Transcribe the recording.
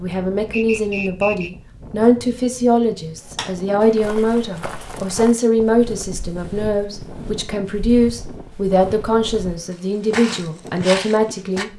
We have a mechanism in the body known to physiologists as the ideomotor or sensory motor system of nerves, which can produce, without the consciousness of the individual and automatically,